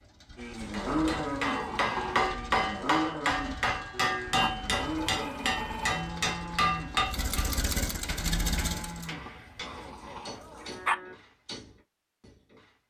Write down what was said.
(no speech)